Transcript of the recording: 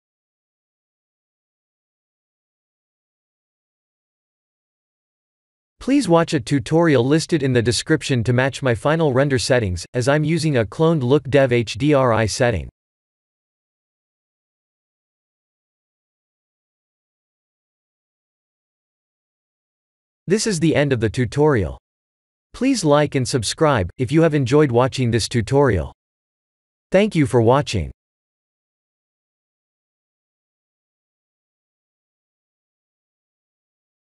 Please watch a tutorial listed in the description to match my final render settings, as I'm using a cloned LookDev HDRI setting. This is the end of the tutorial. Please like and subscribe if you have enjoyed watching this tutorial. Thank you for watching.